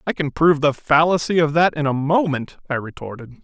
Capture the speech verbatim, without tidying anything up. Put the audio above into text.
I can prove the fallacy of that in a moment, I retorted.